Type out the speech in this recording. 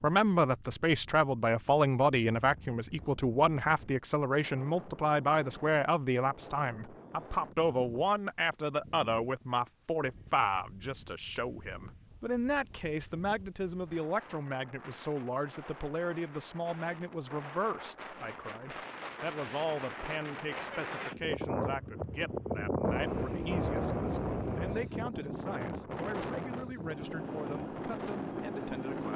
Remember that the space traveled by a falling body in a vacuum is equal to 1/2 the acceleration multiplied by the square of the elapsed time. I popped over one after the other with my .45 just to show him. But in that case, the magnetism of the electromagnet was so large that the polarity of the small magnet was reversed, I cried. That was all the pancake specifications I could get that night for the easiest lesson. And they counted as science, so I regularly registered for them, cut them, and attended a class.